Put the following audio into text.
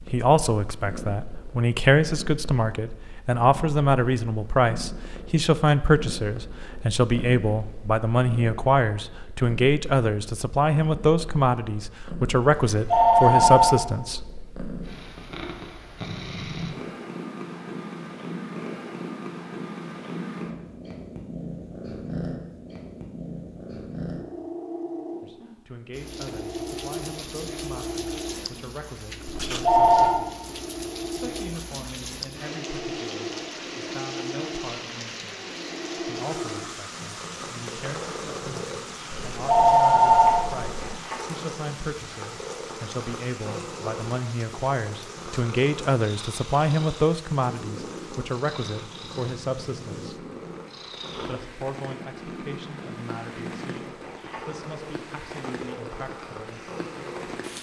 He also expects that, when he carries his goods to market and offers them at a reasonable price, he shall find purchasers, and shall be able, by the money he acquires, to engage others to supply him with those commodities which are requisite for his subsistence. To engage others to supply him with those commodities which are requisite for his subsistence. Such uniformity in every particular is found in no part of nature. He also expects that, when he carries his goods to market and offers them at a reasonable price, he shall find purchasers, and shall be able, by the money he acquires, to engage others to supply him with those commodities which are requisite for his subsistence. Thus, foregoing expectation of the matter be assumed, this must be absolutely impracticable.